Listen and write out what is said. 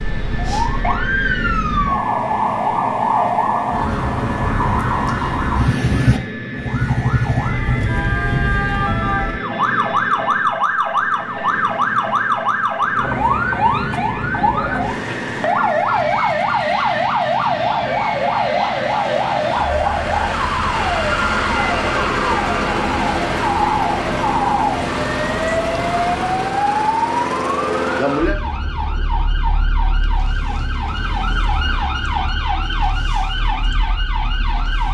(no speech)